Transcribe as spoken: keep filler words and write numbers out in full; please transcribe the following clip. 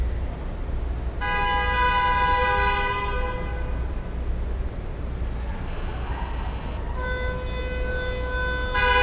(no speech)